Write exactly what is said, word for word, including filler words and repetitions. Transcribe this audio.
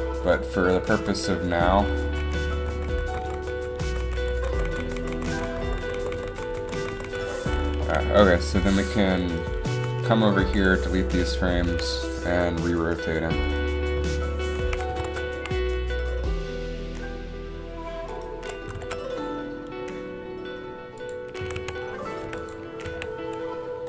but for the purpose of now, uh, okay, so then we can come over here, delete these frames, and re-rotate them.